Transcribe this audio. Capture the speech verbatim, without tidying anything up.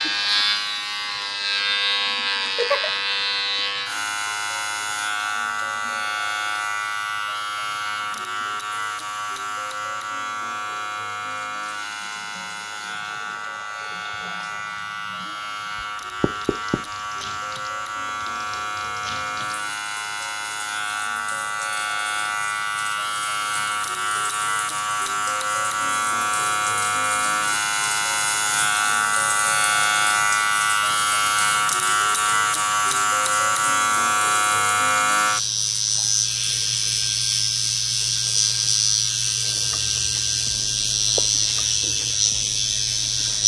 (no speech)